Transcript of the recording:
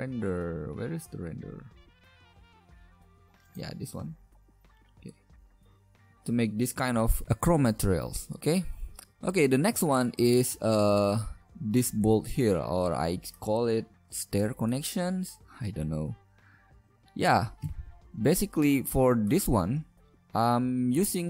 Render, where is the render? Yeah, this one. Okay. To make this kind of chrome materials. Okay. Okay, the next one is this bolt here, or I call it stair connections. I don't know. Yeah, basically for this one I'm using